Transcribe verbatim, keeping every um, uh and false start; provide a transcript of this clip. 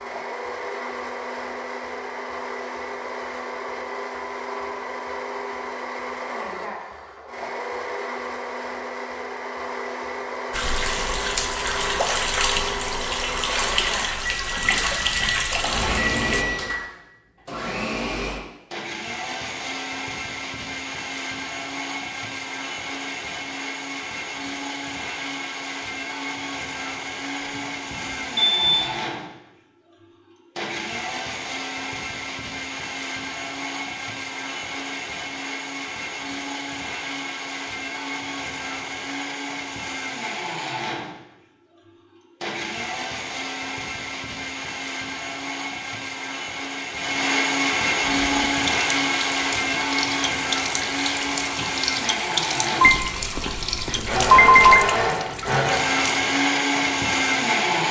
(no speech)